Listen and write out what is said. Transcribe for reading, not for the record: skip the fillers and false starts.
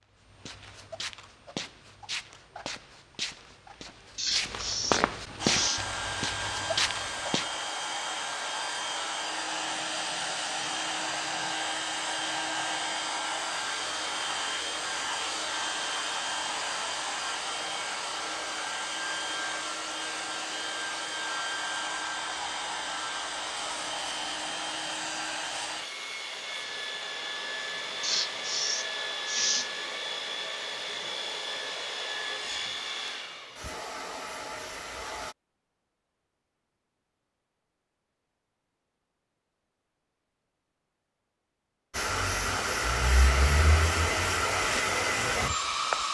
(no speech)